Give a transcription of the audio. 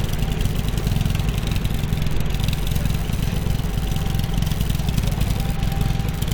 (no speech)